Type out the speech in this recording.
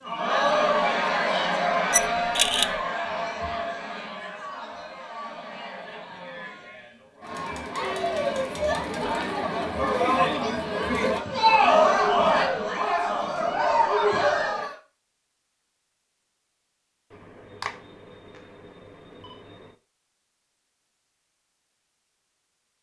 (no speech)